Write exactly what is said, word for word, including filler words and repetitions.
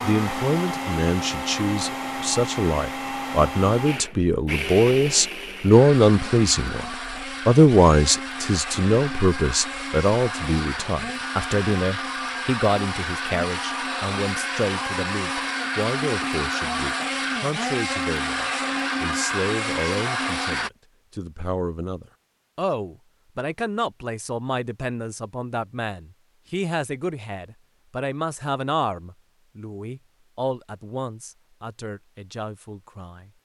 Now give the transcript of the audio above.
The employment a man should choose for such a life ought neither to be a laborious nor an unpleasing one. Otherwise, 'tis to no purpose at all to be retired. After dinner, he got into his carriage and went straight to the Louvre. Why therefore should we, contrary to their laws, enslave our own contentment to the power of another? Oh, but I cannot place all my dependence upon that man. He has a good head, but I must have an arm. Louis, all at once, uttered a joyful cry.